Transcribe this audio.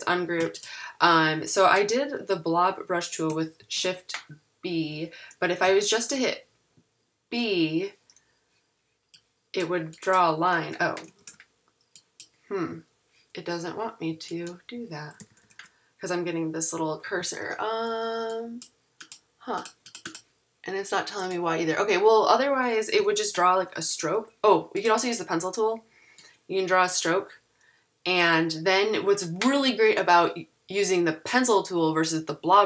ungrouped. So I did the blob brush tool with Shift B, but if I was just to hit B, it would draw a line. Oh. It doesn't want me to do that because I'm getting this little cursor. And it's not telling me why either. Okay, well, otherwise it would just draw like a stroke. Oh, we can also use the pencil tool. You can draw a stroke. And then what's really great about using the pencil tool versus the blob